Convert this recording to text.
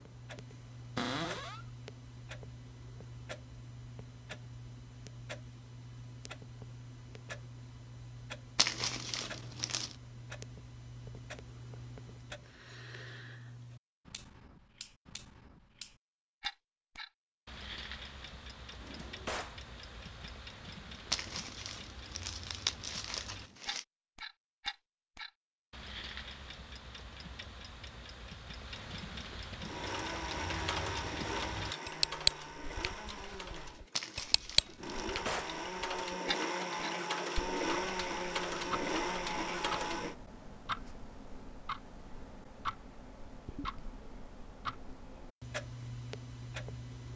(no speech)